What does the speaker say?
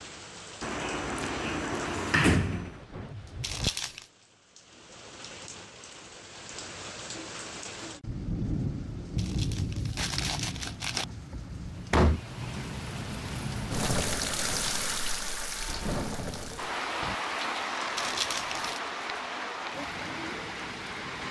(no speech)